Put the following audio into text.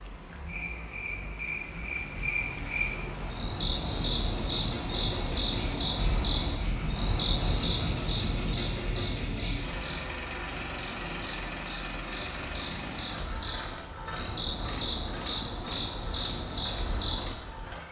(no speech)